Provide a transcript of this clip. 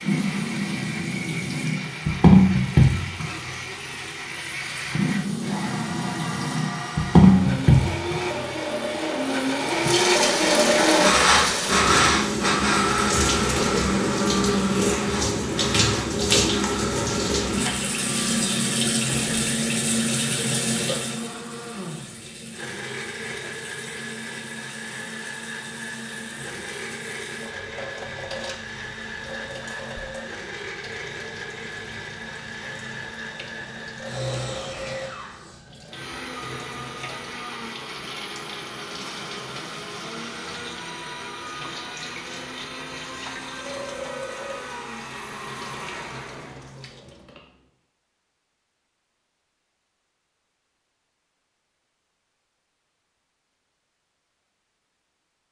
(no speech)